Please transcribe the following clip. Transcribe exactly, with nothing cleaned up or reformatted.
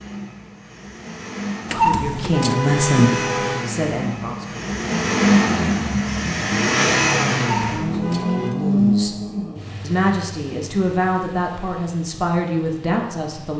Give your king a lesson, said Aunt Foster. His Majesty is to avow that that part has inspired you with doubts as to the